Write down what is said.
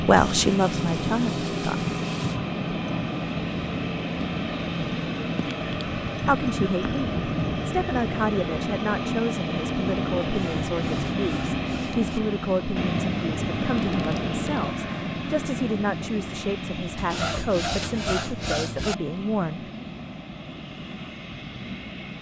Well, she loves my child, he thought. How can she hate me? Stepan Arkadyevitch had not chosen his political opinions or his views. These political opinions and views had come to him of themselves, just as he did not choose the shapes of his hat and coat, but simply picked those that were being worn.